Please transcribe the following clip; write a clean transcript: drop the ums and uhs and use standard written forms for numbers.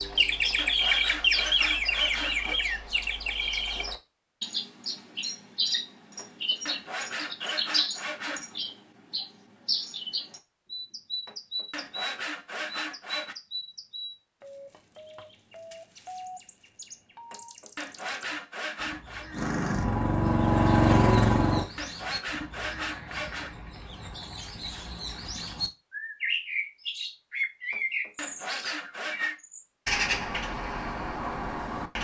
(no speech)